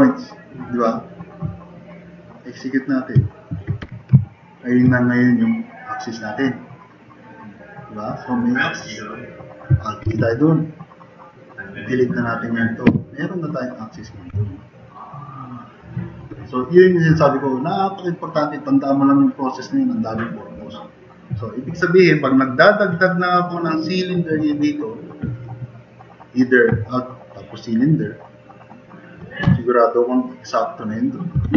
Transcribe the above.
points, di ba? Execute natin. Ayun na ngayon yung axis natin. Di ba? So may axis. Axis tayo dun. Delete na natin yan to. Meron na tayong axis dun. So yun yung sinasabi ko, napaka-importante, tandaan mo lang yung process na yun, ang daming purpose. So ibig sabihin, pag nagdadagdag na ako ng cylinder yun dito, either out tapos cylinder, sigurado kung eksakto na yun doon.